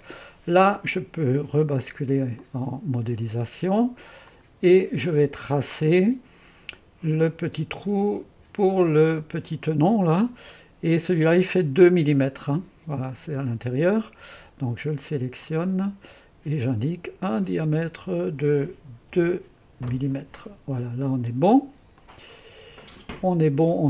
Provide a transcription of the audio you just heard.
Là, je peux rebasculer en modélisation et je vais tracer le petit trou pour le petit tenon là. Et celui-là, il fait 2 mm. Hein. Voilà, c'est à l'intérieur. Donc je le sélectionne et j'indique un diamètre de 2 mm. Voilà, là on est bon. On est bon,